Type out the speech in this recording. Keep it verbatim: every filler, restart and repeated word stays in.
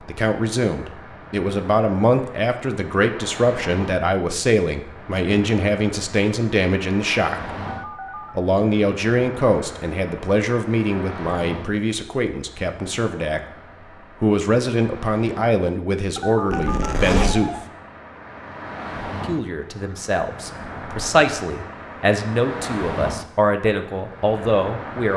The count resumed. It was about a month after the Great Disruption that I was sailing, my engine having sustained some damage in the shock, along the Algerian coast, and had the pleasure of meeting with my previous acquaintance, Captain Servadac, who was resident upon the island with his orderly, Ben Zoof. Peculiar to themselves, precisely as no two of us are identical, although we are